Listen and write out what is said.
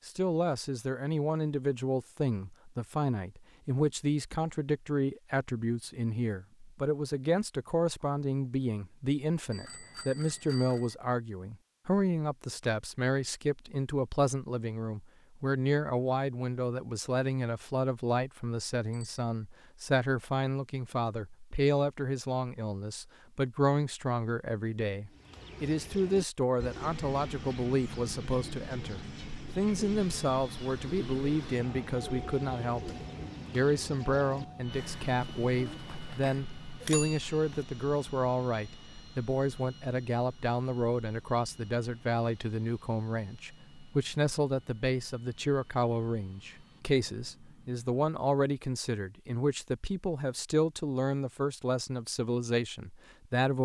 Still less is there any one individual thing, the finite, in which these contradictory attributes inhere. But it was against a corresponding being, the infinite, that Mr. Mill was arguing. Hurrying up the steps, Mary skipped into a pleasant living room, where near a wide window that was letting in a flood of light from the setting sun, sat her fine-looking father, pale after his long illness, but growing stronger every day. It is through this door that ontological belief was supposed to enter. Things in themselves were to be believed in because we could not help it. Gary's sombrero and Dick's cap waved. Then, feeling assured that the girls were all right, the boys went at a gallop down the road and across the desert valley to the Newcomb Ranch, which nestled at the base of the Chiricahua Range. Cases is the one already considered, in which the people have still to learn the first lesson of civilization, that of